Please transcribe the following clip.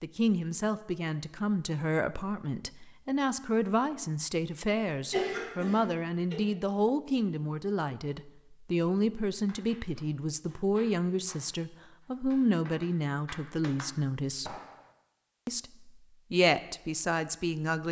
The king himself began to come to her apartment and ask her advice in state affairs. Her mother, and indeed the whole kingdom, were delighted. The only person to be pitied was the poor younger sister, of whom nobody now took the least notice. Yet, besides being ugly